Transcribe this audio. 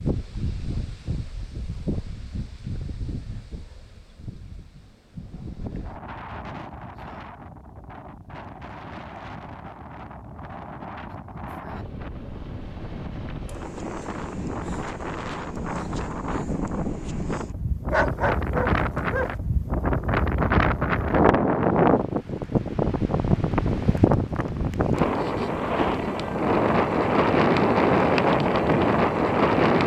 (no speech)